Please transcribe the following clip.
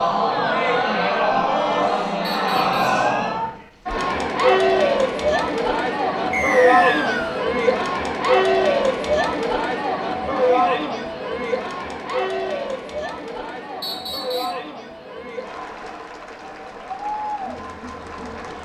(no speech)